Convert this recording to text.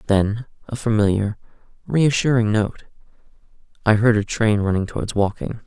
Then, a familiar, reassuring note. I heard a train running towards Woking.